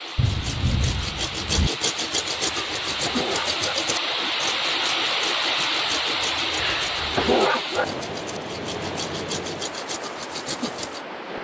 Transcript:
(no speech)